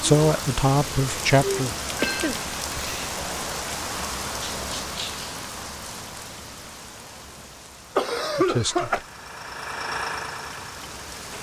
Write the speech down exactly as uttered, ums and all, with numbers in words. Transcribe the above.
So at the top of chapter two. Autistic.